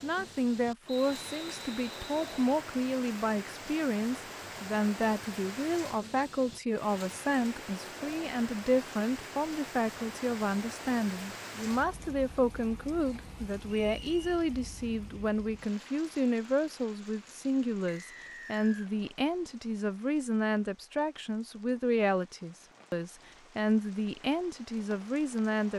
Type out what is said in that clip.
Nothing, therefore, seems to be taught more clearly by experience than that the will or faculty of assent is free and different from the faculty of understanding. We must therefore conclude that we are easily deceived when we confuse universals with singulars, and the entities of reason and abstractions with realities.